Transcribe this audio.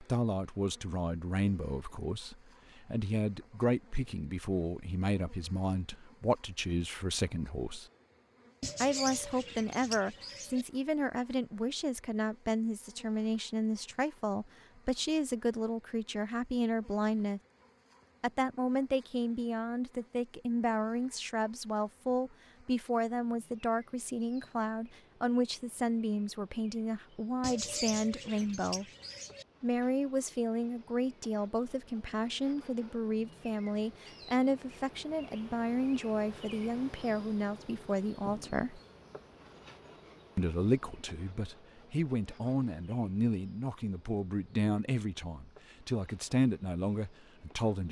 Thalatt was to ride Rainbow, of course, and he had great picking before he made up his mind what to choose for a second horse. "I've less hope than ever, since even her evident wishes could not bend his determination in this trifle, but she is a good little creature, happy in her blindness." At that moment they came beyond the thick embowering shrubs, while full before them was the dark receding cloud on which the sunbeams were painting a wide-spanned rainbow. Mary was feeling a great deal both of compassion for the bereaved family and of affectionate, admiring joy for the young pair who knelt before the altar. A lick or two, but he went on and on, nearly knocking the poor brute down every time, till I could stand it no longer and told him